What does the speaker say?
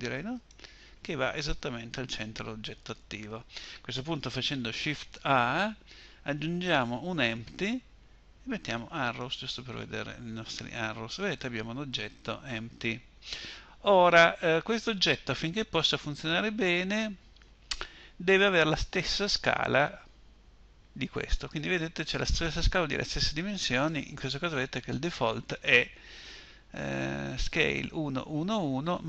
direi, no? Che va esattamente al centro dell'oggetto attivo. A questo punto, facendo Shift A, aggiungiamo un empty e mettiamo arrows, giusto per vedere i nostri arrows. Vedete, abbiamo un oggetto empty. Ora, questo oggetto, affinché possa funzionare bene, deve avere la stessa scala di questo. Quindi vedete, c'è la stessa scala, di le stesse dimensioni. In questo caso vedete che il default è scale 1, 1, 1,